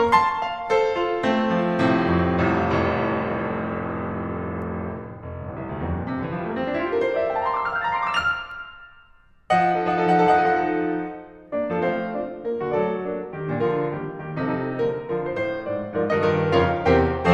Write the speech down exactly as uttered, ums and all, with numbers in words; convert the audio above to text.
(no speech)